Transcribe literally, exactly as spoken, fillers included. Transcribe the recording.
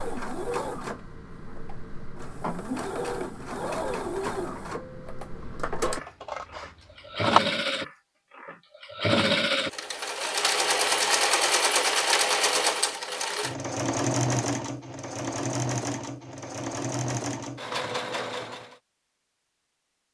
(no speech)